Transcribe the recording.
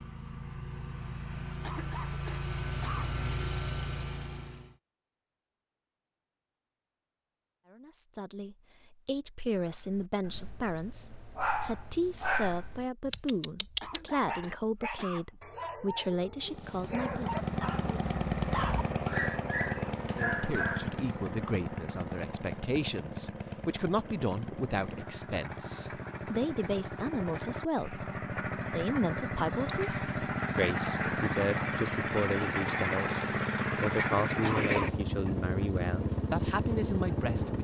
Baroness Dudley, 8 peeress in the bench of barons, had tea served by a baboon clad in coal brocade, which her ladyship called my black. Their appearance should equal the greatness of their expectations, which could not be done without expense. They debased animals as well. They invented piebald horses. Grace, he said, just before they had reached the house, let her call to me when he shall marry well. That happiness in my breast